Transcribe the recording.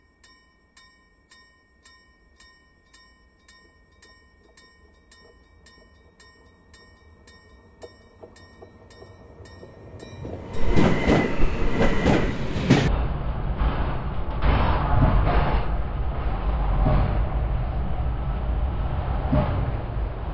(no speech)